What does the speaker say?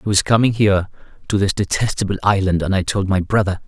who was coming here to this detestable island, and I told my brother